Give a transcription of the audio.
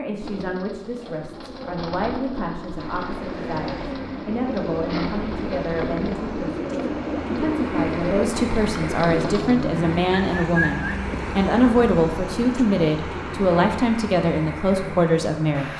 Issues on which this rests are the lively clashes of opposite desires, inevitable in the coming together of any two persons, intensified when those two persons are as different as a man and a woman, and unavoidable for two committed to a lifetime together in the close quarters of marriage.